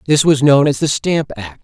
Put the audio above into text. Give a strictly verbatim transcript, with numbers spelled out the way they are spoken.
This was known as the Stamp Act.